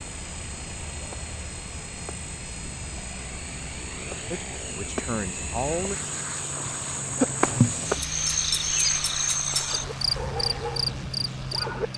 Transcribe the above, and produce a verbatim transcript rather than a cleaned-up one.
Which turns all